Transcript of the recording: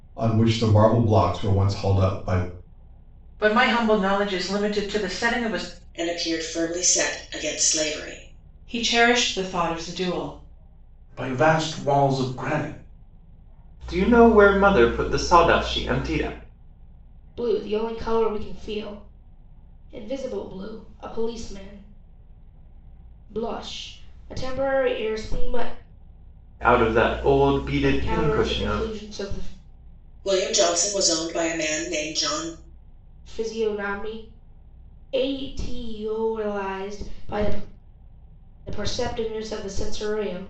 on which the marble blocks were once hauled up by... But my humble knowledge is limited to the setting of and appeared firmly set against slavery. He cherished the thought of the duel. By vast walls of granite. Do you know where Mother put the sawdust she emptied out? Blue, the only color we can feel. Invisible blue, a policeman. Blush, a temporary air steamer. Out of that old beaded pincushion of... William Johnson was owned by a man named John. Physiognomy, aetiolized by the perceptiveness of the sensorium.